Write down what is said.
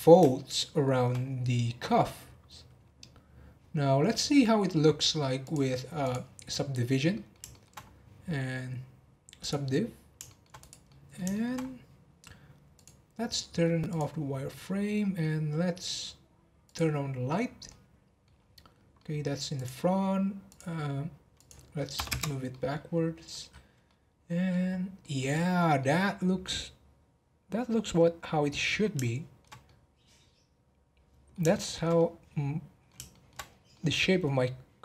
folds around the cuff. Now let's see how it looks like with subdivision and subdiv, and let's turn off the wireframe and let's turn on the light. Okay, that's in the front. Let's move it backwards, and yeah, that looks how it should be. That's how the shape of my